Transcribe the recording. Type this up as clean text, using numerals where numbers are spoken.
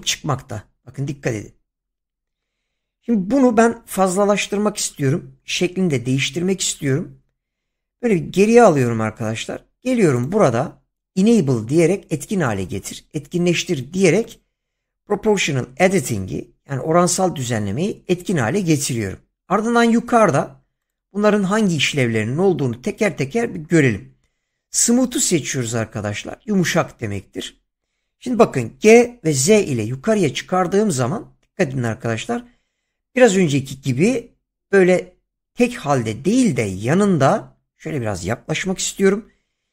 çıkmakta. Bakın dikkat edin. Şimdi bunu ben fazlalaştırmak istiyorum. Şeklini de değiştirmek istiyorum. Böyle bir geriye alıyorum arkadaşlar. Geliyorum burada enable diyerek etkin hale getir, etkinleştir diyerek proportional editing'i yani oransal düzenlemeyi etkin hale getiriyorum. Ardından yukarıda bunların hangi işlevlerinin olduğunu teker teker bir görelim. Smooth'u seçiyoruz arkadaşlar. Yumuşak demektir. Şimdi bakın G ve Z ile yukarıya çıkardığım zaman dikkat edin arkadaşlar. Biraz önceki gibi böyle tek halde değil de yanında şöyle biraz yaklaşmak istiyorum.